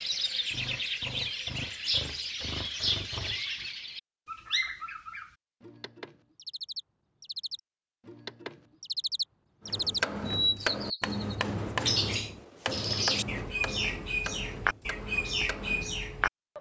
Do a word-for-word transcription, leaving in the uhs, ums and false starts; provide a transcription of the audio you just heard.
(no speech)